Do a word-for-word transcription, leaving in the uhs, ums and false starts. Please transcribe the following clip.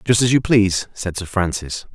"Just as you please," said Sir Francis.